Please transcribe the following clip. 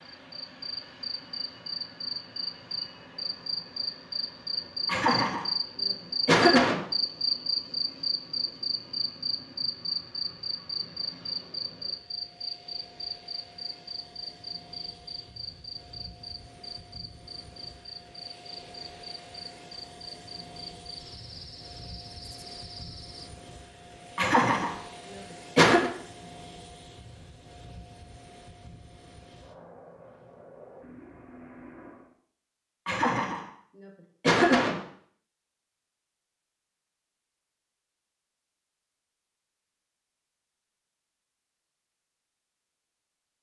(no speech)